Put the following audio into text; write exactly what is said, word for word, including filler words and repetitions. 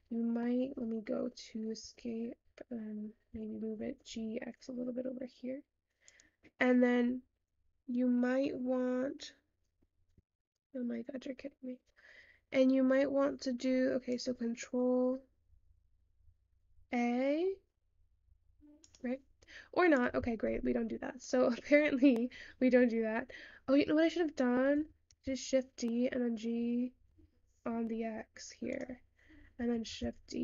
you might, let me go to escape and maybe move it G X a little bit over here. And then you might want, oh my God, you're kidding me. And you might want to do, okay, so control A, right? Or not. Okay, great. We don't do that. So apparently we don't do that. Oh, you know what I should have done? Just shift D and then G on the X here. And then shift D.